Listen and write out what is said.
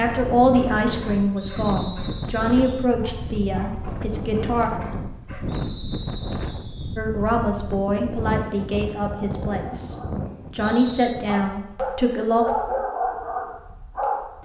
After all the ice cream was gone, Johnny approached Thea, his guitar. Rama's boy politely gave up his place. Johnny sat down, took a long